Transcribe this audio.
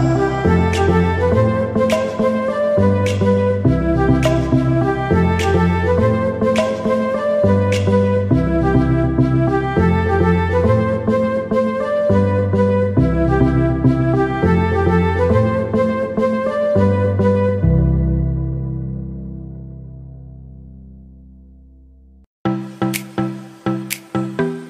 (no speech)